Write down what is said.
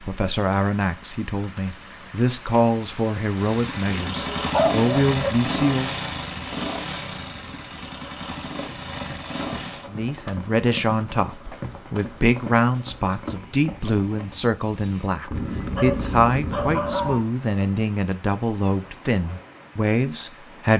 Professor Aronnax, he told me, this calls for heroic measures, or we'll be sealed. Neath and reddish on top, with big round spots of deep blue encircled in black, its hide quite smooth and ending in a double-lobed fin. Waves had